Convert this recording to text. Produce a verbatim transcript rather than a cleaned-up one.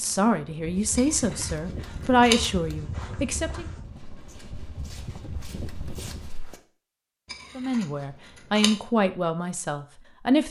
Sorry to hear you say so, sir, but I assure you, accepting from anywhere, I am quite well myself, and if